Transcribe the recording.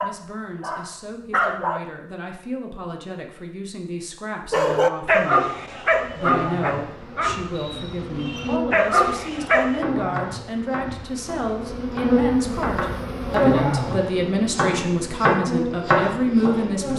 Miss Burns is so gifted a writer that I feel apologetic for using these scraps in the raw form, but I know she will forgive me. All of us were seized by men guards and dragged to cells in men's part. Evident that the administration was cognizant of every move in this